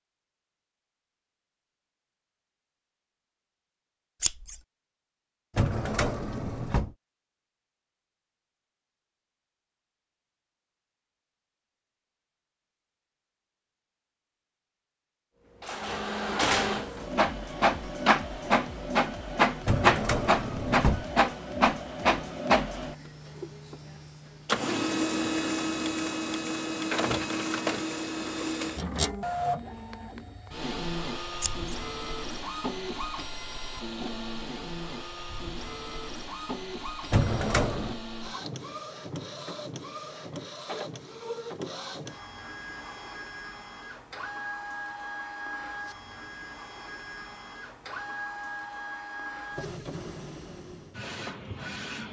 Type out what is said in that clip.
(no speech)